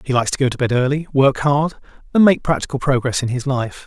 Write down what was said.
He likes to go to bed early, work hard, and make practical progress in his life.